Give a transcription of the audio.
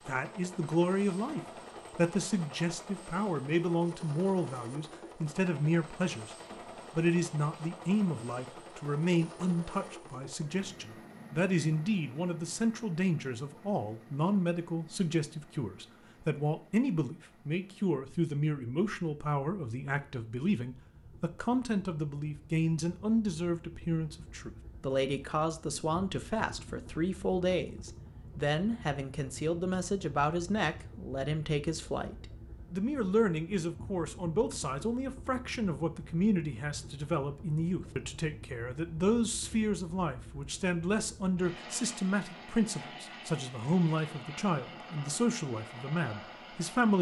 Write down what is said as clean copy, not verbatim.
That is the glory of life, that the suggestive power may belong to moral values instead of mere pleasures, but it is not the aim of life to remain untouched by suggestion. That is indeed one of the central dangers of all non-medical suggestive cures, that while any belief may cure through the mere emotional power of the act of believing, the content of the belief gains an undeserved appearance of truth. The lady caused the swan to fast for 3 full days. Then, having concealed the message about his neck, let him take his flight. The mere learning is, of course, on both sides only a fraction of what the community has to develop in the youth, to take care that those spheres of life which stand less under systematic principles, such as the home life of the child and the social life of the man, his family